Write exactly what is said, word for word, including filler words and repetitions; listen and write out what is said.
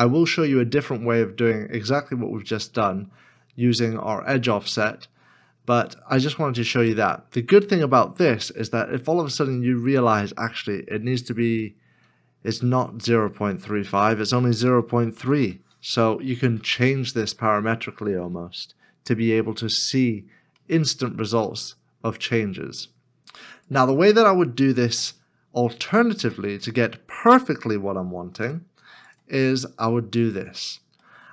I will show you a different way of doing exactly what we've just done using our edge offset, but I just wanted to show you that. The good thing about this is that if all of a sudden you realize actually it needs to be, it's not zero point three five, it's only zero point three. So you can change this parametrically almost to be able to see instant results of changes. Now the way that I would do this alternatively to get perfectly what I'm wanting is I would do this.